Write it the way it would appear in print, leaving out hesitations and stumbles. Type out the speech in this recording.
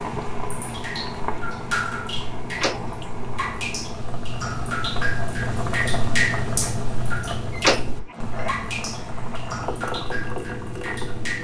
(no speech)